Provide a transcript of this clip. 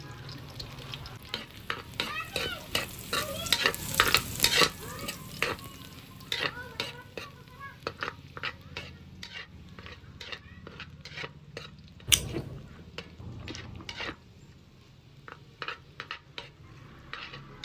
(no speech)